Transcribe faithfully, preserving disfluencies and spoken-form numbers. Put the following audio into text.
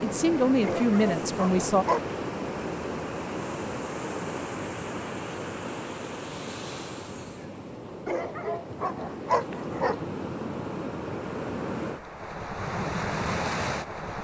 It seemed only a few minutes when we saw...